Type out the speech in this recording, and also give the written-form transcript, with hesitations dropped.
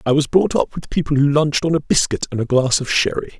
I was brought up with people who lunched on a biscuit and a glass of sherry.